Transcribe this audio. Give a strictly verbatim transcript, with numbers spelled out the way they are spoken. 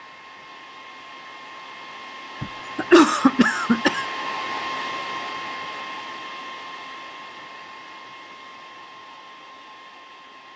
(no speech)